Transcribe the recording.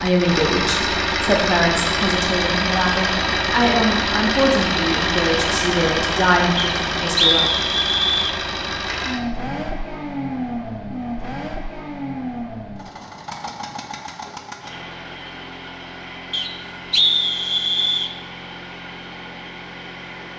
I am engaged," said Clarence, hesitating and laughing. "I am unfortunately engaged to dine with Mr. Wells."